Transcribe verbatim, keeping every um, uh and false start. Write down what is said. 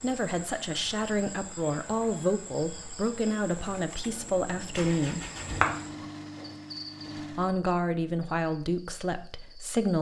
Never had such a shattering uproar, all vocal, broken out upon a peaceful afternoon. On guard even while Duke slept, signal